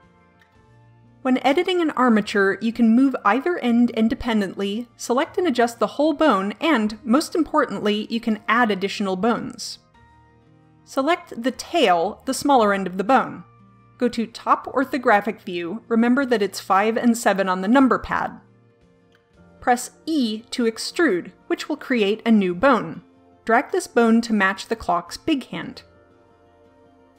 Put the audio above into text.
When editing an armature, you can move either end independently, select and adjust the whole bone, and, most importantly, you can add additional bones. Select the tail, the smaller end of the bone. Go to Top Orthographic View, remember that it's 5 and 7 on the number pad. Press E to extrude, which will create a new bone. Drag this bone to match the clock's big hand.